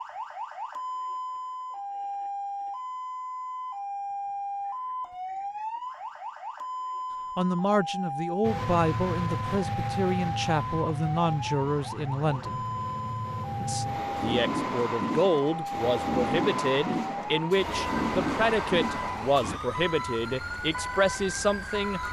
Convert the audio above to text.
On the margin of the old Bible in the Presbyterian Chapel of the Nonjurors in London. The export of gold was prohibited, in which the predicate "was prohibited" expresses something